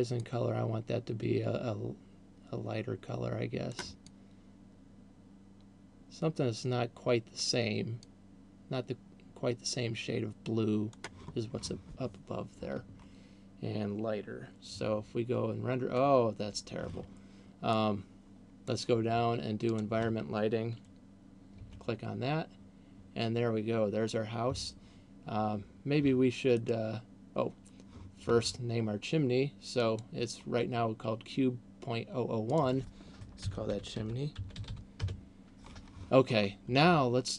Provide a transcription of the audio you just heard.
In color, I want that to be a lighter color, I guess. Something that's not quite the same, quite the same shade of blue is what's up above there, and lighter. So if we go and render, oh, that's terrible. Let's go down and do environment lighting. Click on that, and there we go. There's our house. Maybe we should first name our chimney. So it's right now called cube.001. Let's call that chimney. Okay, now let's